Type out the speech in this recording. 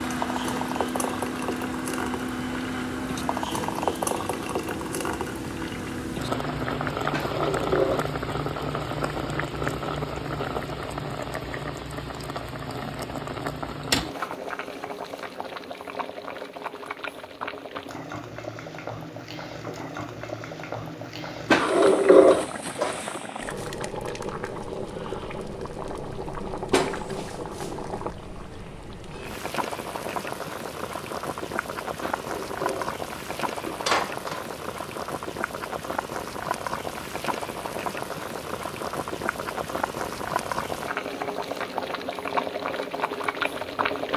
(no speech)